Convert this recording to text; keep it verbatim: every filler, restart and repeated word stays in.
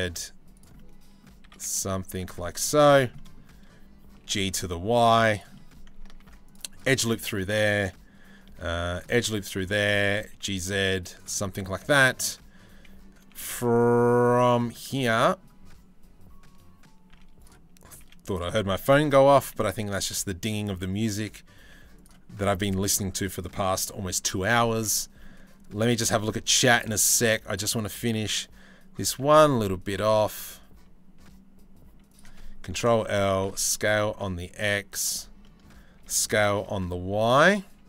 something like so. G to the Y. Edge loop through there. Uh, edge loop through there. G Z, something like that. From here, thought I heard my phone go off, but I think that's just the dinging of the music that I've been listening to for the past almost two hours. Let me just have a look at chat in a sec. I just want to finish this one little bit off. Control L, scale on the X, scale on the Y.